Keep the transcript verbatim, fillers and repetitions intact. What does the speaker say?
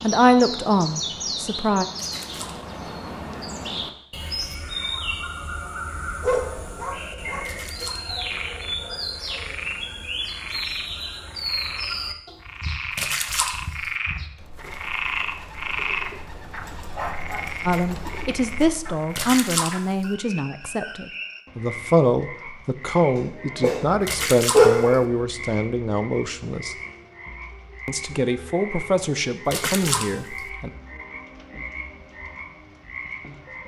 And I looked on, surprised. Island. It is this dog under another name which is now accepted. The funnel, the cone, it did not expand from where we were standing, now motionless. To get a full professorship by coming here.